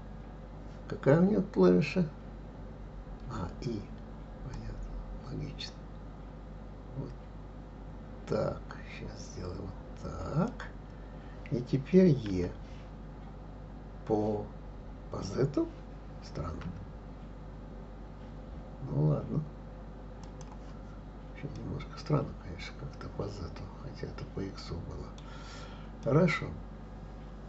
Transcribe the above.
Какая у меня клавиша? И. Понятно. Логично. Вот так. Сейчас сделаем вот так. И теперь Е. По Z. Странно. Ну ладно. Вообще немножко странно, конечно, как-то по Z. Хотя это по X было. Хорошо.